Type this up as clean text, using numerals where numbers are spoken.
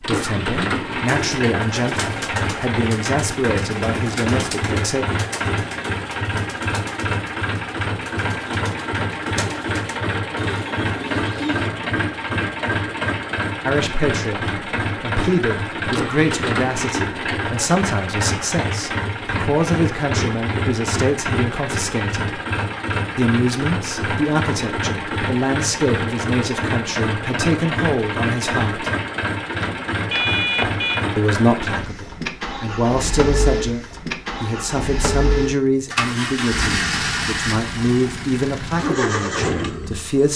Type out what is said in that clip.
His temper, naturally ungentle, had been exasperated by his domestic vexation. Irish patriot, and pleaded with great audacity, and sometimes with success, the cause of his countrymen whose estates had been confiscated. The amusements, the architecture, the landscape of his native country had taken hold on his heart. He was not placable, and while still a subject, he had suffered some injuries and indignities which might move even a placable nature to fierce